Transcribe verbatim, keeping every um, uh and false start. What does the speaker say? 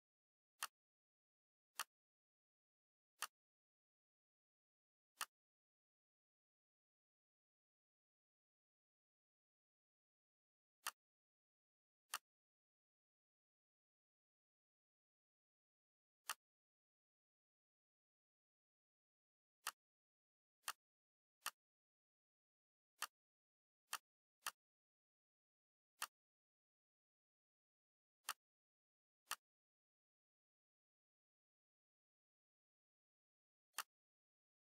(no speech)